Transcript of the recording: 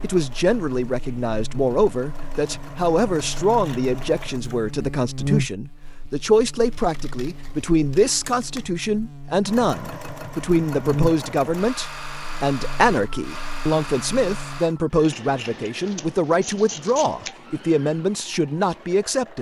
It was generally recognized, moreover, that however strong the objections were to the Constitution, the choice lay practically between this Constitution and none, between the proposed government and anarchy. Longford Smith then proposed ratification with the right to withdraw if the amendments should not be accepted.